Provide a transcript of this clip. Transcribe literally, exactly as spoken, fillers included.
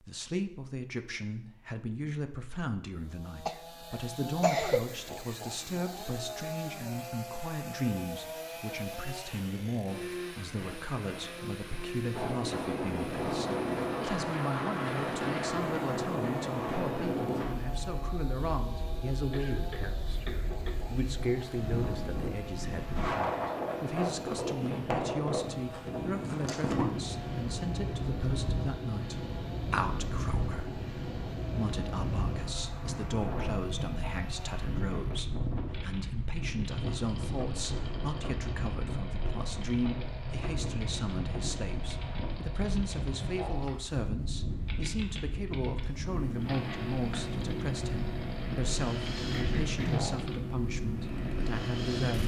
The sleep of the Egyptian had been usually profound during the night, but as the dawn approached, it was disturbed by strange and unquiet dreams, which impressed him the more as they were coloured by the peculiar philosophy he witnessed. It has been my livelihood to make some little atonement to the poor people whom I have so cruelly wronged. He has a way with tapestry. You would scarcely notice that the edges had been cut. With his customary impetuosity, he wrote the letter at once and sent it to the post that night. "Out, croaker," muttered Al-Barkas as the door closed on the hag's tattered robes, and impatient of his own thoughts, not yet recovered from the past dream, he hastily summoned his slaves. In the presence of his faithful old servants, he seemed to be capable of controlling the morbid remorse that oppressed him. Herself patiently suffered a punishment that I had deserved.